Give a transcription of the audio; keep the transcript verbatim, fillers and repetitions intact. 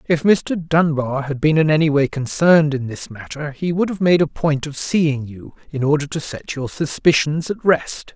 If Mister Dunbar had been in any way concerned in this matter, he would have made a point of seeing you in order to set your suspicions at rest.